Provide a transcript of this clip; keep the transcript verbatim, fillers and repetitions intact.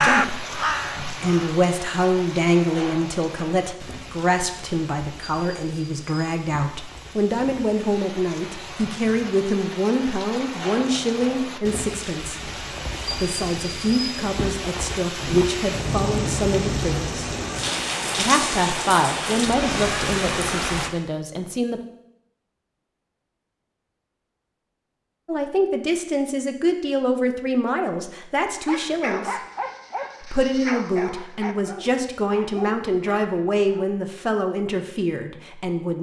And West hung dangling until Colette grasped him by the collar and he was dragged out. When Diamond went home at night, he carried with him one pound, one shilling, and sixpence, besides a few coppers extra which had followed some of the things. At half past five, one might have looked in at the Simpsons' windows and seen the... Well, I think the distance is a good deal over three miles. That's two shillings. Put it in the boot, and was just going to mount and drive away when the fellow interfered, and would